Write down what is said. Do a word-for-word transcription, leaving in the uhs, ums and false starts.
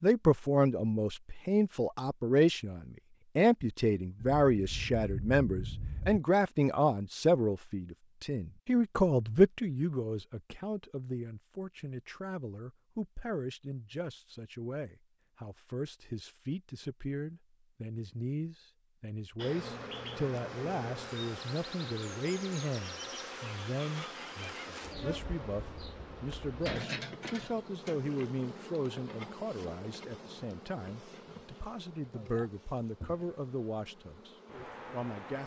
They performed a most painful operation on me, amputating various shattered members and grafting on several feet of tin." He recalled Victor Hugo's account of the unfortunate traveler who perished in just such a way. How first his feet disappeared, then his knees, then his waist, till at last there was nothing but a waving hand, and then nothing. This rebuffed Mister Brush, who felt as though he were being frozen and cauterized at the same time, deposited the berg upon the cover of the wash tubs, while my gas